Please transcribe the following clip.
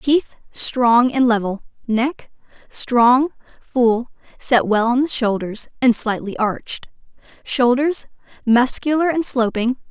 Heath, strong and level. Neck, strong, full, set well on the shoulders, and slightly arched. Shoulders, muscular and sloping,